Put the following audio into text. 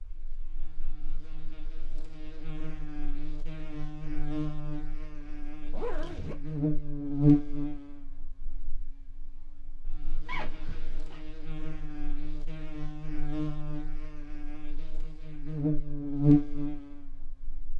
(no speech)